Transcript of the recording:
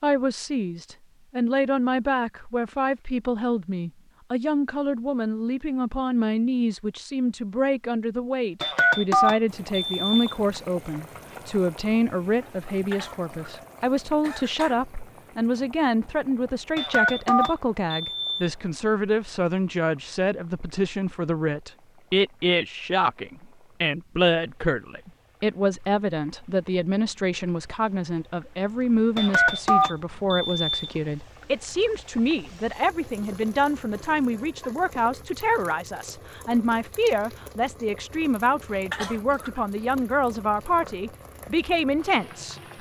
I was seized, and laid on my back, where 5 people held me, a young colored woman leaping upon my knees, which seemed to break under the weight. We decided to take the only course open, to obtain a writ of habeas corpus. I was told to shut up, and was again threatened with a straitjacket and a buckle gag. This conservative Southern judge said of the petition for the writ, "It is shocking and blood-curdling." It was evident that the administration was cognizant of every move in this procedure before it was executed. It seemed to me that everything had been done from the time we reached the workhouse to terrorize us, and my fear, lest the extreme of outrage would be worked upon the young girls of our party, became intense.